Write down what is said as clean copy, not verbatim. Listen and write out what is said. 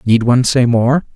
Need one say more?